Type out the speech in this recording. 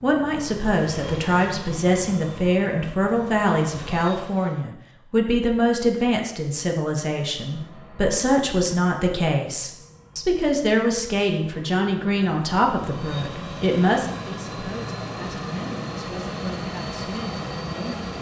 One might suppose that the tribes possessing the fair and fertile valleys of California would be the most advanced in civilization, but such was not the case. Just because there was skating for Johnny Green on top of the brook, it mustn't be supposed that Master Meadow Mouse wasn't going to have a swimming pool in it.